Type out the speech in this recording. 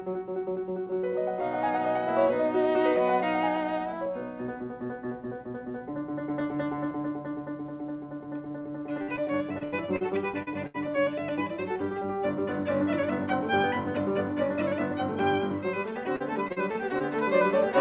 (no speech)